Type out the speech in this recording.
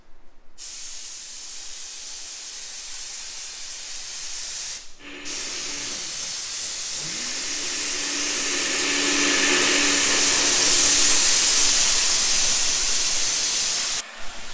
(no speech)